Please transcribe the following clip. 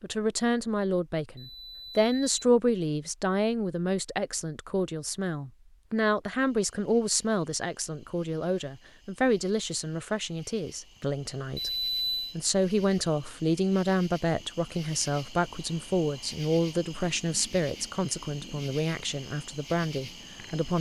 But to return to my Lord Bacon. Then the strawberry leaves dying with a most excellent cordial smell. Now, the Hanburys can always smell this excellent cordial odour, and very delicious and refreshing it is, tonight. And so he went off, leading Madame Babette rocking herself backwards and forwards in all the depression of spirits consequent upon the reaction after the brandy, and upon